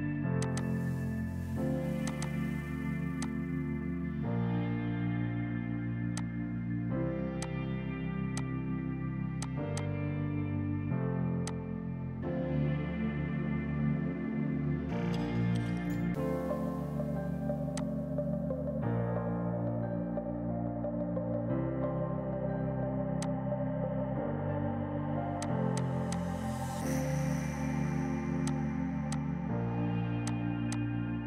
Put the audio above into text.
(no speech)